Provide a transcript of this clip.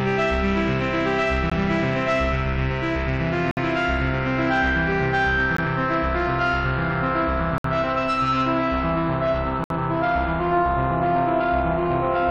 (no speech)